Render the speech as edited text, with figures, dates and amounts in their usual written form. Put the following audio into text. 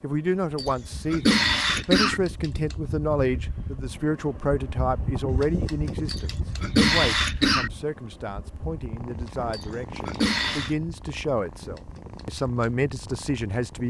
If we do not at once see them, let us rest content with the knowledge that the spiritual prototype is already in existence, and wait for some circumstance pointing in the desired direction begins to show itself. Some momentous decision has to be